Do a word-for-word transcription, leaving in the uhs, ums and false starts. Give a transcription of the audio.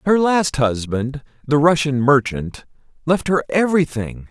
Her last husband, the Russian merchant, left her everything